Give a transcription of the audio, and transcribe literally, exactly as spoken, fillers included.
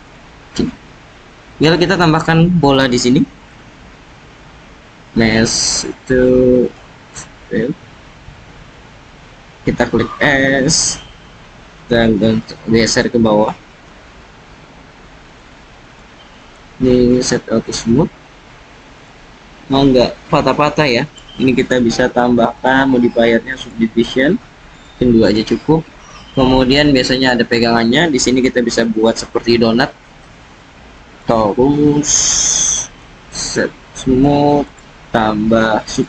Biar kita tambahkan bola di sini. Mesh itu kita klik S dan, dan geser ke bawah. Ini set auto smooth. Mau nggak patah-patah ya? Ini kita bisa tambahkan modifiernya subdivision. Mungkin dua aja cukup. Kemudian biasanya ada pegangannya. Di sini kita bisa buat seperti donat. Terus set smooth, tambah